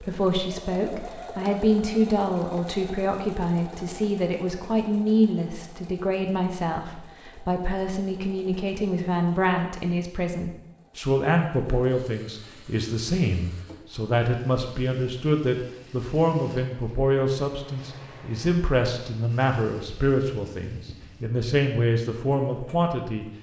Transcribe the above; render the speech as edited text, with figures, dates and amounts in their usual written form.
Before she spoke, I had been too dull or too preoccupied to see that it was quite needless to degrade myself by personally communicating with Van Brandt in his prison. Actual and corporeal things is the same, so that it must be understood that the form of incorporeal substance is impressed in the matter of spiritual things, in the same way as the form of quantity